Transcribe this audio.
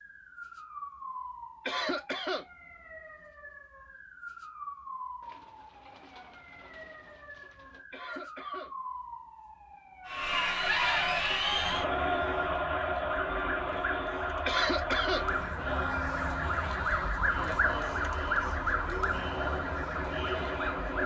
(no speech)